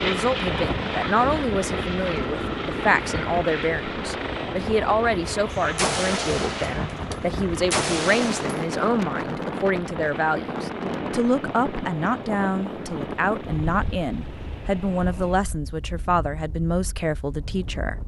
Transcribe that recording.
The result had been that not only was he familiar with the facts and all their bearings, but he had already so far differentiated them that he was able to arrange them in his own mind according to their values. To look up and not down, to look out and not in, had been one of the lessons which her father had been most careful to teach her.